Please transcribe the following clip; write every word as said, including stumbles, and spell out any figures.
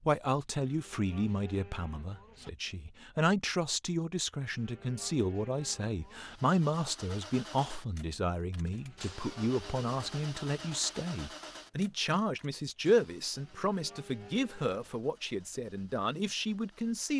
"Why, I'll tell you freely, my dear Pamela," said she, "and I trust to your discretion to conceal what I say. My master has been often desiring me to put you upon asking him to let you stay." And he charged Missus Jervis, and promised to forgive her for what she had said and done, if she would conceal